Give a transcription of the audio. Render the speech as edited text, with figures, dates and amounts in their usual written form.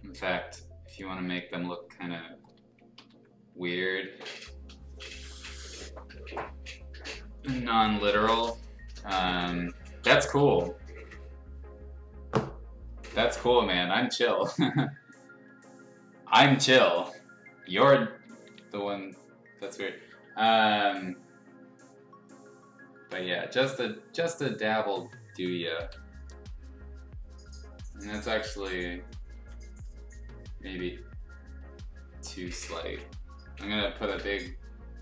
In fact, if you want to make them look kind of weird and non-literal, that's cool. That's cool, man. I'm chill. I'm chill. You're the one that's weird. But yeah, just a dabble do ya. And that's actually maybe too slight. I'm gonna put a big